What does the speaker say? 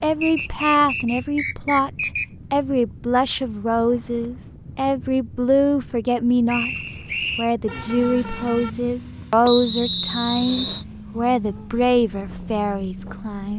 Every path and every plot, every blush of roses, every blue forget-me-not, where the dew reposes, rose or thyme, where the braver fairies climb.